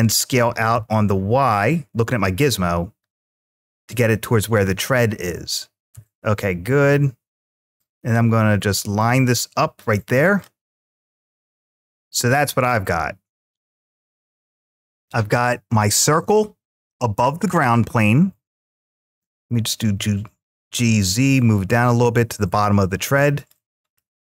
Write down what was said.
and scale out on the Y, looking at my gizmo, to get it towards where the tread is. Okay, good. And I'm going to just line this up right there. So that's what I've got. I've got my circle above the ground plane. Let me just do GZ, move it down a little bit to the bottom of the tread.